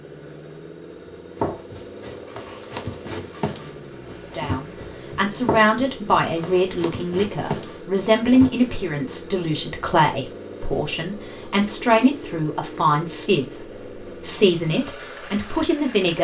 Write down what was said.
Down, and surrounded by a red-looking liquor, resembling in appearance diluted clay. Portion and strain it through a fine sieve. Season it and put in the vinegar